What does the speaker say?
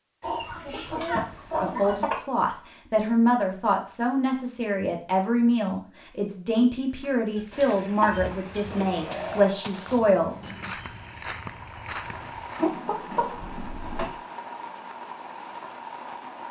A folded cloth that her mother thought so necessary at every meal, its dainty purity filled Margaret with dismay, lest she soil.